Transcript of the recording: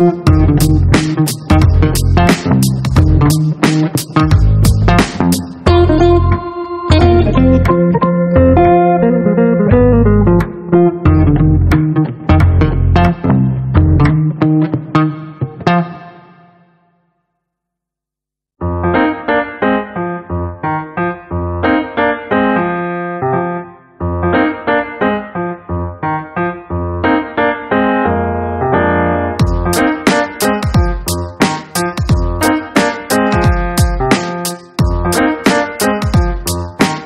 (no speech)